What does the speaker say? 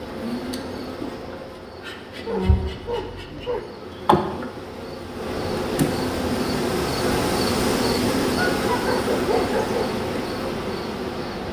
(no speech)